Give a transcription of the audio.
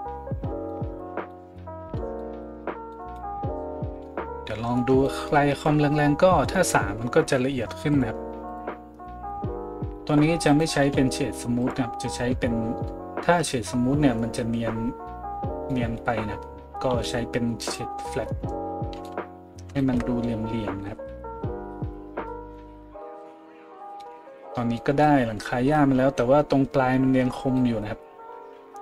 เดี๋ยวลองดูใครคอมแรงๆก็ถ้า3มันก็จะละเอียดขึ้นนะครับตัวนี้จะไม่ใช้เป็นเฉดสมูทนะครับจะใช้เป็นถ้าเฉดสมูทเนี่ยมันจะเนียนไปนะครับก็ใช้เป็นเฉดแฟลตให้มันดูเหลี่ยมๆนะครับตอนนี้ก็ได้หลังคาหญ้ามาแล้วแต่ว่าตรงปลายมันยังคมอยู่นะครับ